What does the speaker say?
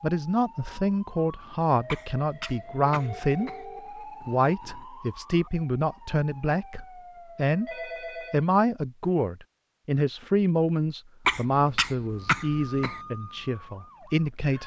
But is not a thing called hard that cannot be ground thin, white, if steeping will not turn it black? And am I a gourd? In his free moments the master was easy and cheerful, indicate